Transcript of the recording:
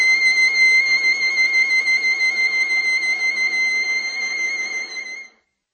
(no speech)